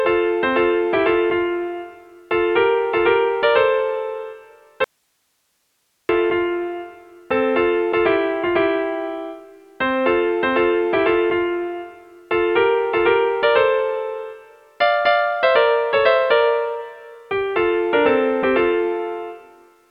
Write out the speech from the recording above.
(no speech)